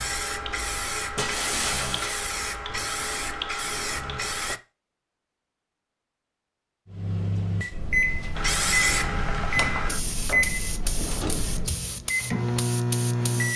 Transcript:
(no speech)